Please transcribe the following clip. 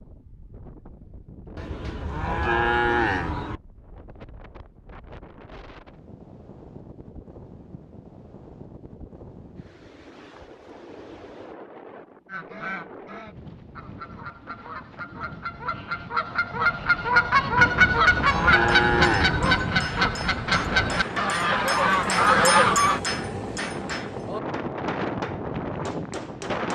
(no speech)